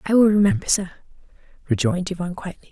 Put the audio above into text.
I will remember, sir, rejoined Yvonne quietly.